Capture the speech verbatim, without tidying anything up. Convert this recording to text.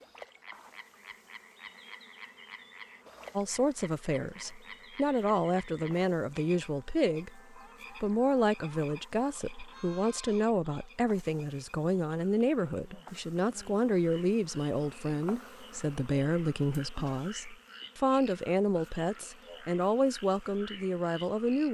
All sorts of affairs, not at all after the manner of the usual pig, but more like a village gossip who wants to know about everything that is going on in the neighborhood. "You should not squander your leaves, my old friend," said the bear, licking his paws. Fond of animal pets, and always welcomed the arrival of a new one.